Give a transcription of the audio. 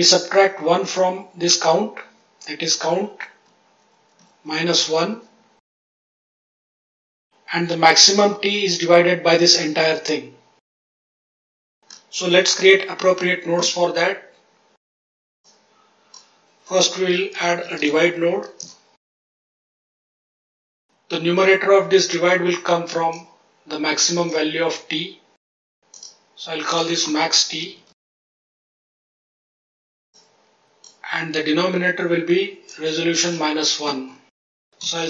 We subtract 1 from this count, that is count minus 1, and the maximum t is divided by this entire thing. So let's create appropriate nodes for that. First we will add a divide node. The numerator of this divide will come from the maximum value of t. So I'll call this max t. And the denominator will be resolution minus 1. So I'll